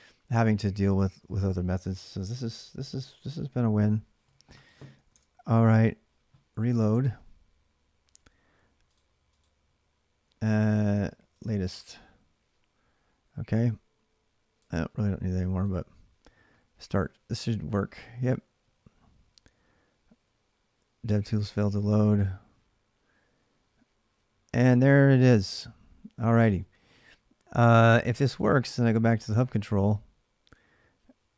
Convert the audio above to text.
having to deal with other methods. So this has been a win. All right, reload. Latest. Okay. I really don't need that anymore, but start. This should work. Yep. DevTools failed to load. And there it is. Alrighty. If this works, then I go back to the hub control.